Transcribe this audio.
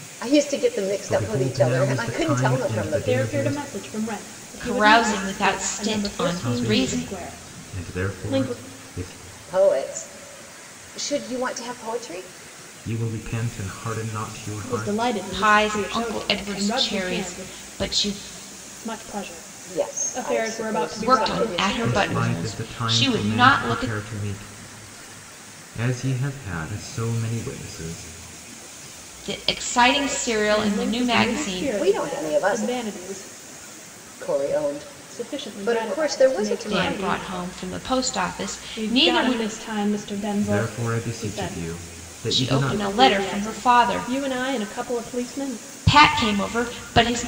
I used to get them mixed up with each other, and I couldn't tell them from the There appeared a message from Ren. Carousing without stint on reason. And therefore, poets. Should you want to have poetry? You will repent and harden not your heart. Pies and Uncle Edward's cherries, but you... Much pleasure. Yes. Affairs were about to be worked on at her buttonholes. She would not look at... As ye have had so many witnesses. The exciting serial in the new magazine. We don't, any of us. Corey owned. But of course there was a time Dan brought home from the post office. Neither would this time, Mr. Denzel. Therefore I beseech of you that she opened a letter from her father. You and I and a couple of policemen. Pat came over, but his